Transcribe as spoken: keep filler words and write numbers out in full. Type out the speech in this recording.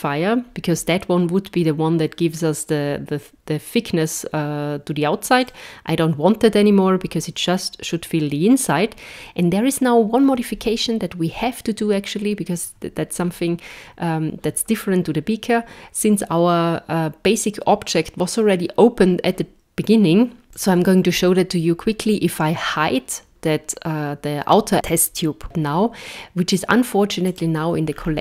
fire, because that one would be the one that gives us the, the, the thickness uh, to the outside. I don't want that anymore because it just should fill the inside. And there is now one modification that we have to do actually, because th that's something um, that's different to the beaker, since our uh, basic object was already opened at the beginning. So I'm going to show that to you quickly. If I hide that uh, the outer test tube now, which is unfortunately now in the collection